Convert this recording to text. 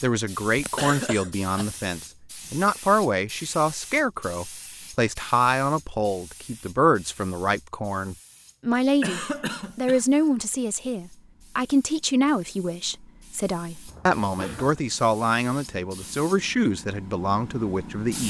There was a great cornfield beyond the fence, and not far away she saw a scarecrow placed high on a pole to keep the birds from the ripe corn. "My lady, there is no one to see us here. I can teach you now if you wish," said I. At that moment, Dorothy saw lying on the table the silver shoes that had belonged to the Witch of the East.